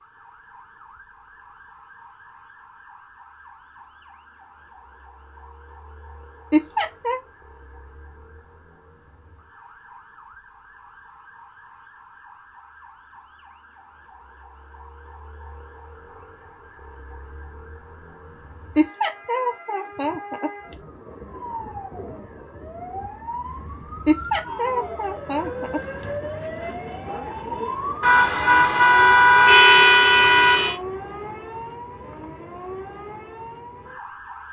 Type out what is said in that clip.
(no speech)